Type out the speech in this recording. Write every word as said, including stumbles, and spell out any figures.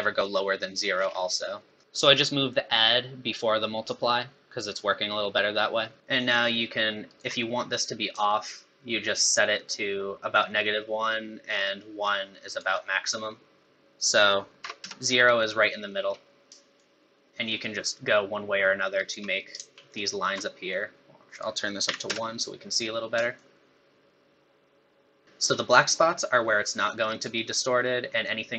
never go lower than zero also. So I just moved the add before the multiply because it's working a little better that way. And now you can, if you want this to be off, you just set it to about negative one, and one is about maximum. So zero is right in the middle. And you can just go one way or another to make these lines appear. I'll turn this up to one so we can see a little better. So the black spots are where it's not going to be distorted, and anything